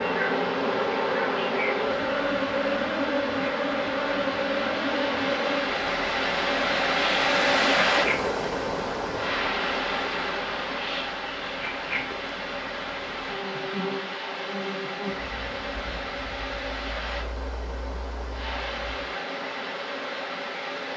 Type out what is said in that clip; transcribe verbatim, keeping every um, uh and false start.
(no speech)